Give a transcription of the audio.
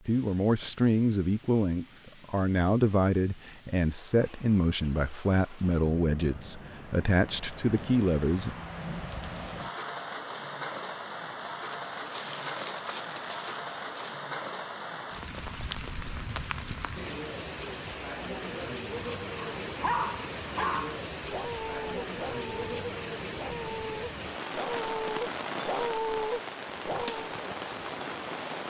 2 or more strings of equal length are now divided and set in motion by flat metal wedges attached to the key levers.